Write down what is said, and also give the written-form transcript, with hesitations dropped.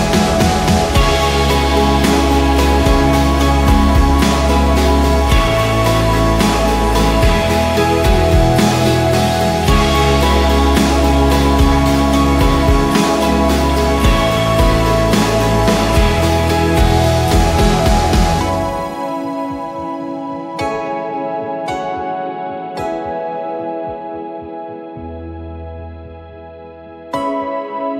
(no speech)